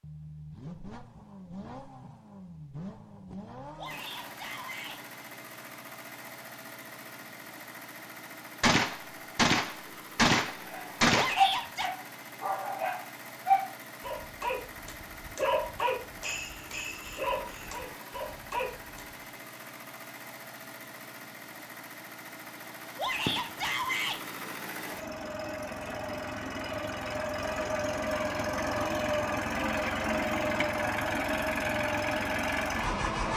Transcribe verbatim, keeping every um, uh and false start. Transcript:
(no speech)